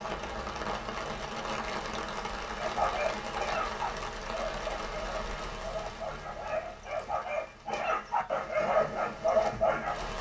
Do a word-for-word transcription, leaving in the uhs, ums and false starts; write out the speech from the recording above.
(no speech)